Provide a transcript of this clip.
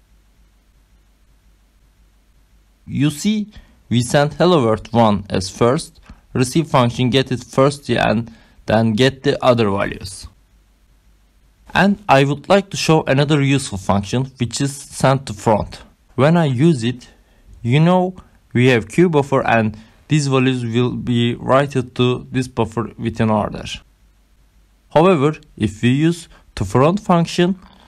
You see, we sent hello world 1 as first, receive function get it first and then get the other values. And I would like to show another useful function, which is send to front. When I use it, you know we have queue buffer and these values will be written to this buffer within order. However, if we use to front function,